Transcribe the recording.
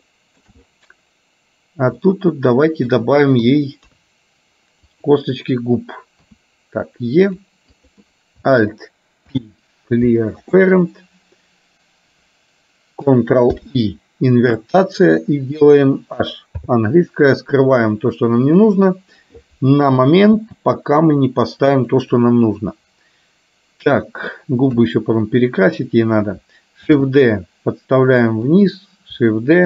А тут вот давайте добавим ей косточки губ. Так, E, Alt, P, Clear Parent, Ctrl-I, инвертация и делаем H. Английское скрываем то, что нам не нужно, на момент, пока мы не поставим то, что нам нужно. Так, губы еще потом перекрасить ей надо. Shift-D подставляем вниз, Shift-D.